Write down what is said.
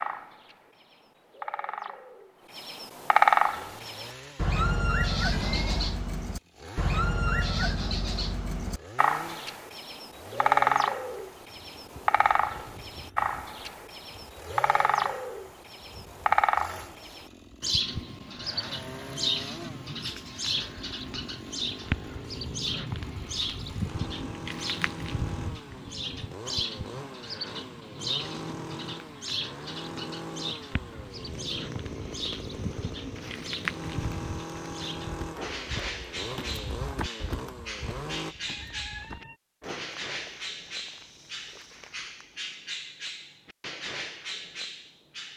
(no speech)